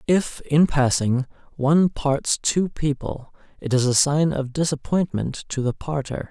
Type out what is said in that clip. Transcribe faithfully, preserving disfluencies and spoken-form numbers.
If, in passing, one parts two people, it is a sign of disappointment to the parter.